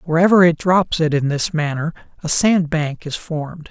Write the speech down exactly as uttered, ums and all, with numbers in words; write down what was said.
Wherever it drops it in this manner, a sandbank is formed.